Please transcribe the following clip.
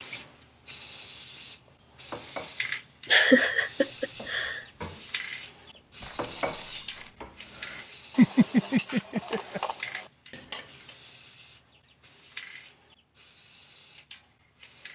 (no speech)